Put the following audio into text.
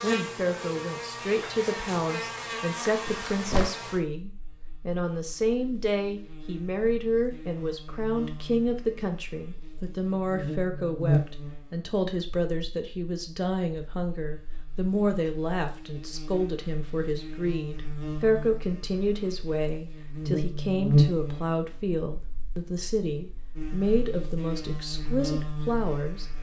Then Ferko went straight to the palace and set the Princess free, and on the same day he married her and was crowned king of the country. But the more Ferko wept and told his brothers that he was dying of hunger, the more they laughed and scolded him for his greed. Ferko continued his way till he came to a ploughed field. The city, made of the most exquisite flowers,